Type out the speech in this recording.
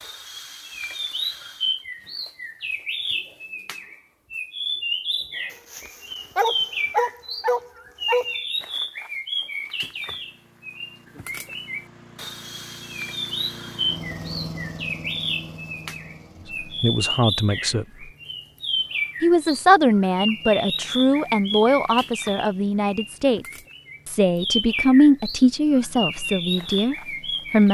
It was hard to make certain. He was a Southern man, but a true and loyal officer of the United States. Say to becoming a teacher yourself, Sylvia dear.